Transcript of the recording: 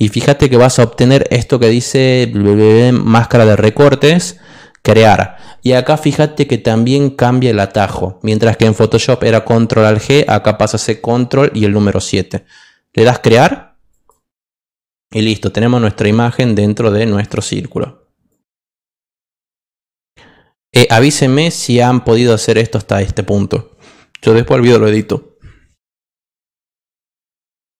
y fíjate que vas a obtener esto que dice máscara de recortes, crear. Y acá fíjate que también cambia el atajo. Mientras que en Photoshop era Control al G, acá pasa a ser Control y el número 7. Le das crear y listo, tenemos nuestra imagen dentro de nuestro círculo. Avísenme si han podido hacer esto hasta este punto. Yo después el video lo edito.